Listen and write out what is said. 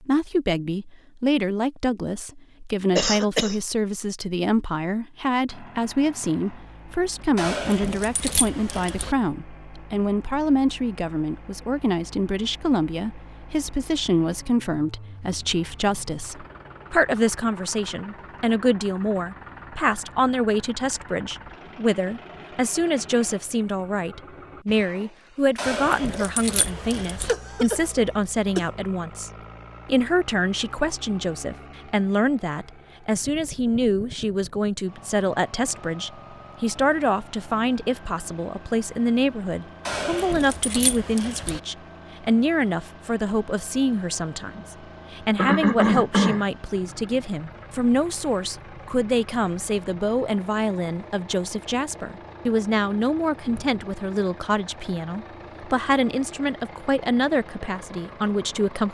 Matthew Begbie, later, like Douglas, given a title for his services to the Empire, had, as we have seen, first come out under direct appointment by the Crown, and when parliamentary government was organized in British Columbia, his position was confirmed as Chief Justice. Part of this conversation, and a good deal more, passed on their way to Testbridge, whither, as soon as Joseph seemed all right, Mary, who had forgotten her hunger and faintness, insisted on setting out at once. In her turn, she questioned Joseph, and learned that, as soon as he knew she was going to settle at Testbridge, he started off to find, if possible, a place in the neighborhood, humble enough to be within his reach, and near enough for the hope of seeing her sometimes, and having what help she might please to give him. From no source could they come save the bow and violin of Joseph Jasper. He was now no more content with her little cottage piano, but had an instrument of quite another capacity on which to accompany